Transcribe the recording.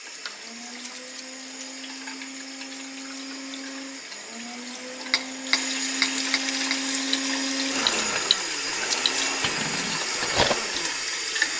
(no speech)